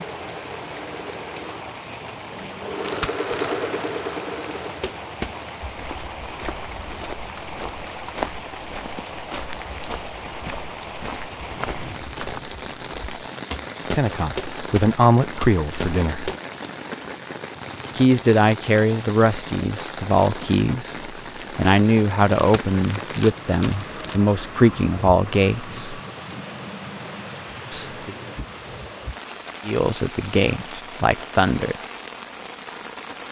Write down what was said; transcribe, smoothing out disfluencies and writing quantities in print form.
Kennecott with an omelette creole for dinner. Keys did I carry, the rustiest of all keys, and I knew how to open with them the most creaking of all gates. Peals at the gate like thunder.